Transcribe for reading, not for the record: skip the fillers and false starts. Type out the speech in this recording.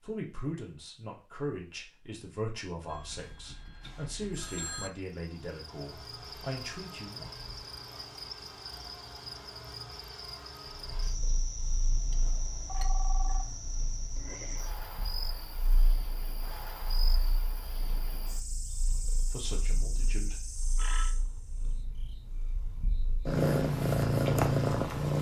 Fully prudence, not courage, is the virtue of our sex. And seriously, my dear Lady Delacour, I entreat you not. For such a multitude.